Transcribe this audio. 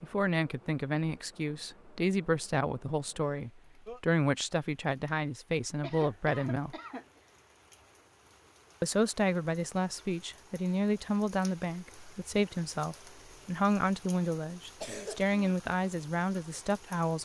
Before Nan could think of any excuse, Daisy burst out with the whole story, during which Stuffy tried to hide his face in a bowl of bread and milk. He was so staggered by this last speech that he nearly tumbled down the bank, but saved himself, and hung onto the window ledge, staring in with eyes as round as the stuffed owl's